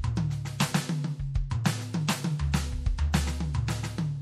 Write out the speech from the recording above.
(no speech)